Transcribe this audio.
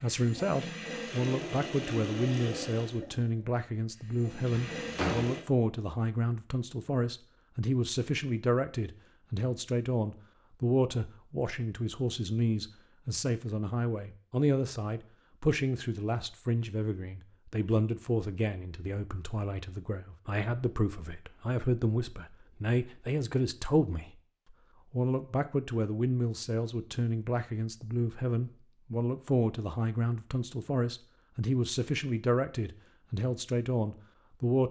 As Sarim sailed, one looked backward to where the windmill sails were turning black against the blue of heaven, one looked forward to the high ground of Tunstall Forest, and he was sufficiently directed and held straight on, the water washing to his horse's knees, as safe as on a highway. On the other side, pushing through the last fringe of evergreen, they blundered forth again into the open twilight of the grove. I had the proof of it. I have heard them whisper. Nay, they as good as told me. One looked backward to where the windmill sails were turning black against the blue of heaven, one looked forward to the high ground of Tunstall Forest, and he was sufficiently directed and held straight on, the water